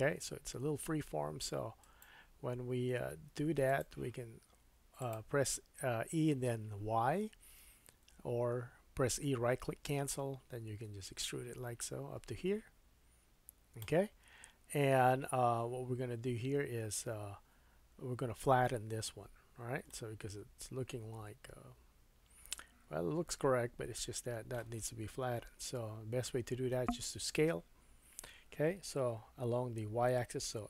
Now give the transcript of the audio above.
Okay, so it's a little free form. So when we do that, we can press E and then Y, or press E, right click, cancel, then you can just extrude it like so up to here. Okay, and what we're going to do here is we're going to flatten this one. All right, so because it's looking like well, it looks correct, but it's just that needs to be flattened. So the best way to do that is just to scale. Okay, so along the y-axis, so